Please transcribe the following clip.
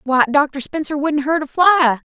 Why, Dr. Spencer wouldn't hurt a fly.